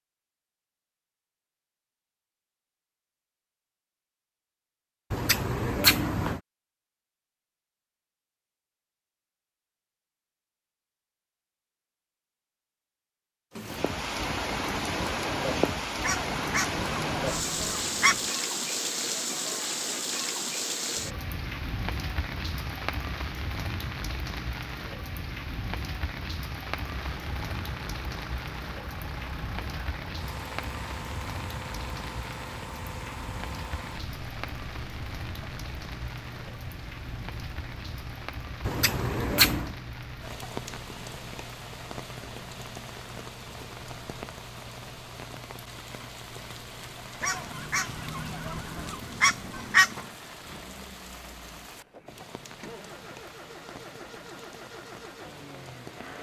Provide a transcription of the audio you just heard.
(no speech)